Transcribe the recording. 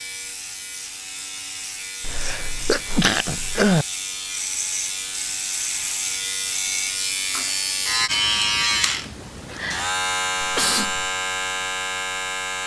(no speech)